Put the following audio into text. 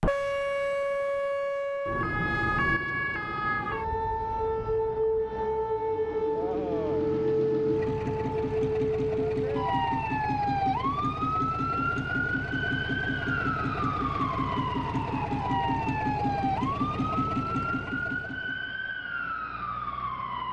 (no speech)